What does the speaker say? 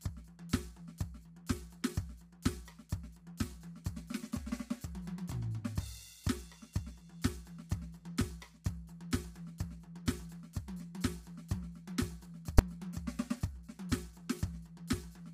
(no speech)